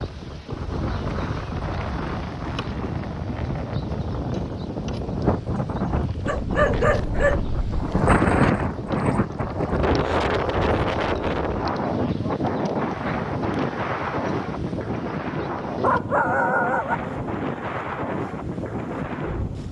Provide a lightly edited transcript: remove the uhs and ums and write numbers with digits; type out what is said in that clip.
(no speech)